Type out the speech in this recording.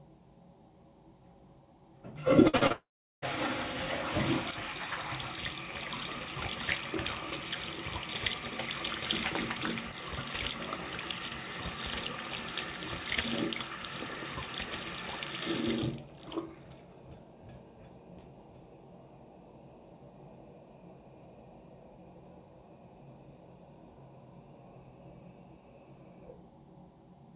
(no speech)